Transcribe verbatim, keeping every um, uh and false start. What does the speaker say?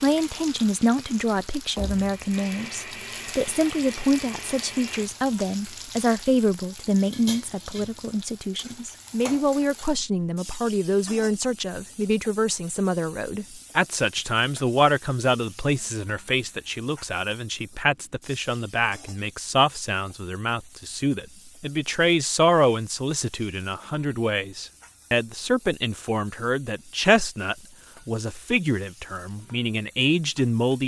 My intention is not to draw a picture of American manners, but simply to point out such features of them as are favorable to the maintenance of political institutions. Maybe while we are questioning them, a party of those we are in search of may be traversing some other road. At such times, the water comes out of the places in her face that she looks out of, and she pats the fish on the back and makes soft sounds with her mouth to soothe it. It betrays sorrow and solicitude in a hundred ways. And the serpent informed her that chestnut was a figurative term, meaning an aged and moldy